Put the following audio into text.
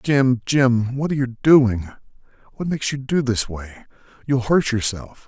Jim, what are you doing? What makes you do this way? You'll hurt yourself.